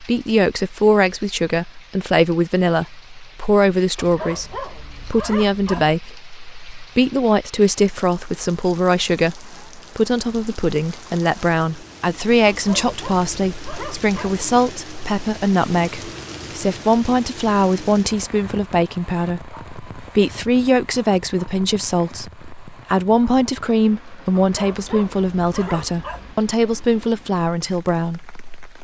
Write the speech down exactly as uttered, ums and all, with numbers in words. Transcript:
Beat the yolks of four eggs with sugar and flavour with vanilla. Pour over the strawberries. Put in the oven to bake. Beat the whites to a stiff froth with some pulverised sugar. Put on top of the pudding and let brown. Add three eggs and chopped parsley. Sprinkle with salt, pepper and nutmeg. Sift one pint of flour with one teaspoonful of baking powder. Beat three yolks of eggs with a pinch of salt. Add one pint of cream and one tablespoonful of melted butter. One tablespoonful of flour until brown.